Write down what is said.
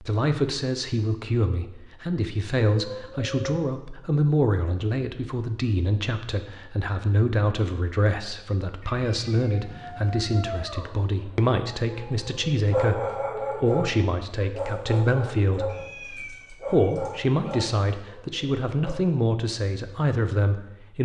The Lyford says he will cure me, and if he fails, I shall draw up a memorial and lay it before the dean and chapter, and have no doubt of redress from that pious, learned, and disinterested body. She might take Mr. Cheesacre, or she might take Captain Belfield, or she might decide that she would have nothing more to say to either of them